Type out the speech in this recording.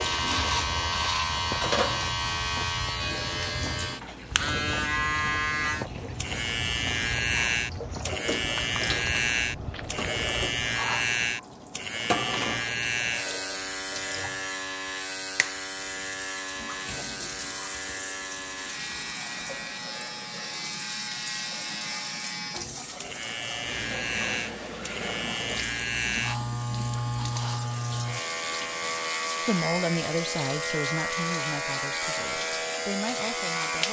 The mold on the other side so as not to move my father's covers. They might also have double